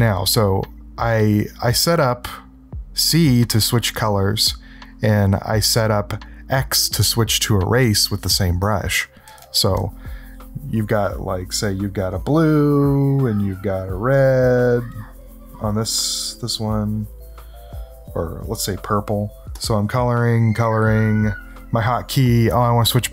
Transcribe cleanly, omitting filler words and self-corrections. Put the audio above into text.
Now, so I set up C to switch colors, and I set up X to switch to erase with the same brush. So you've got, like, say you've got a blue and you've got a red on this one, or let's say purple. So I'm coloring, my hotkey, oh, I want to switch